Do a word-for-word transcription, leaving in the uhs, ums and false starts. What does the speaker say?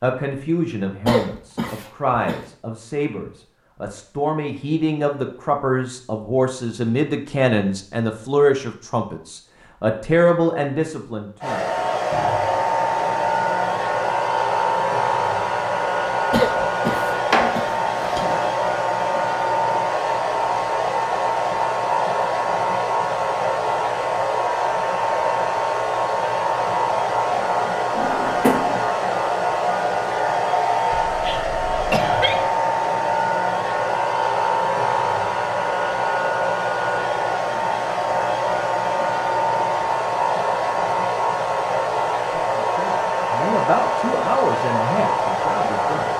a confusion of helmets, of cries, of sabers, a stormy heating of the cruppers of horses amid the cannons and the flourish of trumpets, a terrible and disciplined tumult. About two hours and a half.